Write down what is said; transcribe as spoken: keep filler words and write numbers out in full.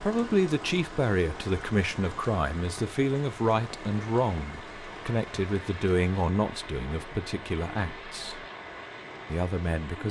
Probably the chief barrier to the commission of crime is the feeling of right and wrong, connected with the doing or not doing of particular acts. The other men, because